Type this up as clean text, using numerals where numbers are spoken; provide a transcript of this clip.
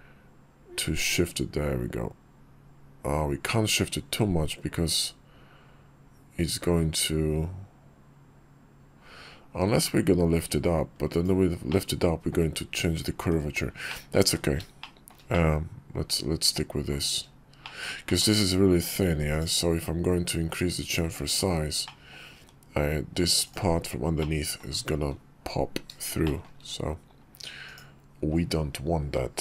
to shift it. There we go. We can't shift it too much because it's going to, unless we're gonna lift it up, but then we lift it up, we're going to change the curvature. That's okay. Let's stick with this, because this is really thin, yeah. So if I'm going to increase the chamfer size, this part from underneath is gonna pop through, so we don't want that.